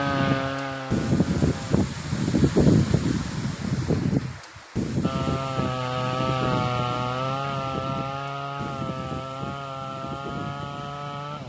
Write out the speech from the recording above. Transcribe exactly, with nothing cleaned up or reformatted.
(no speech)